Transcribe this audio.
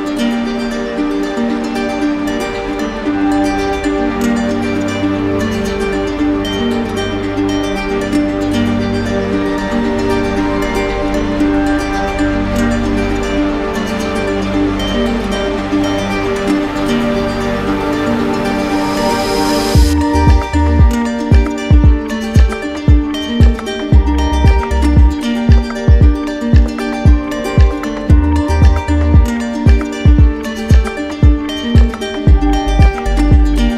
(no speech)